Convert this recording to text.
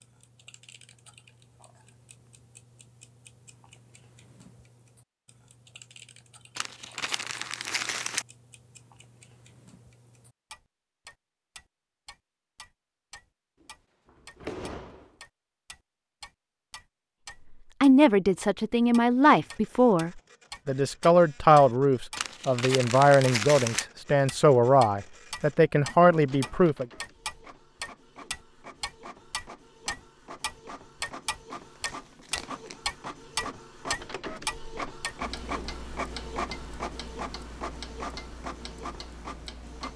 I never did such a thing in my life before. The discolored tiled roofs of the environing buildings stand so awry that they can hardly be proof of...